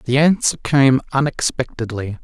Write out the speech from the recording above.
The answer came unexpectedly.